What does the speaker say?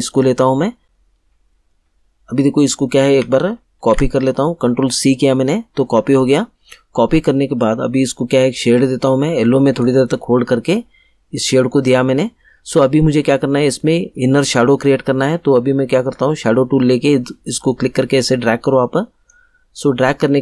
इसको लेता हूं मैं। अभी देखो इसको क्या है, एक बार कॉपी कर लेता हूं, Ctrl+C किया मैंने तो कॉपी हो गया। कॉपी करने के बाद अभी इसको क्या है, एक शेड देता हूं मैं, येलो में थोड़ी देर तक होल्ड करके इस शेड को दिया मैंने। सो अभी मुझे क्या करना है, इसमें इनर शैडो क्रिएट करना है। तो अभी मैं क्या करता हूँ, शैडो टूल लेके इसको क्लिक करके ऐसे ड्रैग करो आप। सो ड्रैग करने